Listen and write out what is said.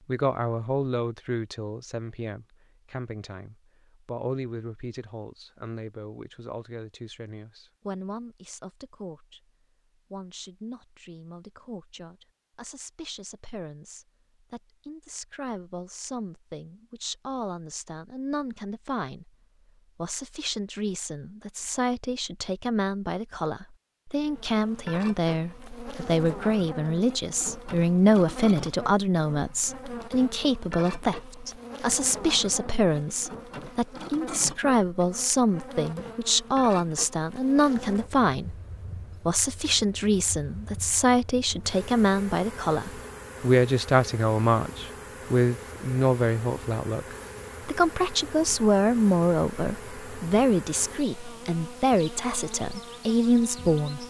We got our whole load through till 7 PM, camping time, but only with repeated halts and labour, which was altogether too strenuous. When one is of the court, one should not dream of the courtyard. A suspicious appearance, that indescribable something which all understand and none can define, was sufficient reason that society should take a man by the collar. They encamped here and there, but they were grave and religious, bearing no affinity to other nomads, and incapable of theft. A suspicious appearance, that indescribable something which all understand and none can define, was sufficient reason that society should take a man by the collar. We are just starting our march, with no very hopeful outlook. The Comprachicos were, moreover, very discreet and very taciturn, aliens born.